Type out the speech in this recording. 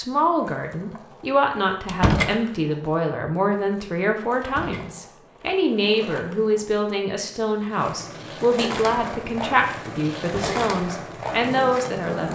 small garden, you ought not to have to empty the boiler more than 3 or 4 times. Any neighbor who is building a stone house will be glad to contract with you for the stones, and those that are left